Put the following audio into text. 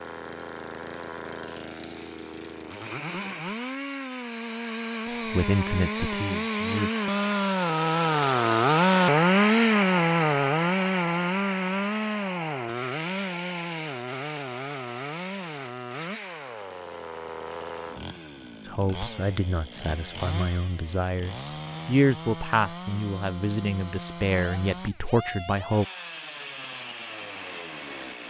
with infinite fatigue, hopes I did not satisfy my own desires. Years will pass and you will have visiting of despair and yet be tortured by hope.